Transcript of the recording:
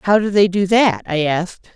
How do they do that? I asked.